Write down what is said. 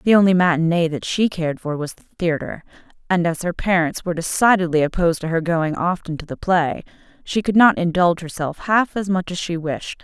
The only matinee that she cared for was the theater, and as her parents were decidedly opposed to her going often to the play, she could not indulge herself half as much as she wished.